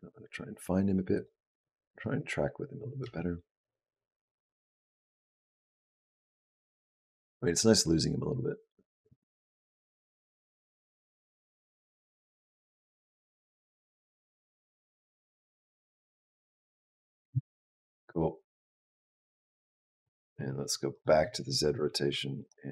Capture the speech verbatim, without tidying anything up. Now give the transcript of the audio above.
I'm going to try and find him a bit, try and track with him a little bit better. I mean, it's nice losing him a little bit. Cool. And let's go back to the Z rotation.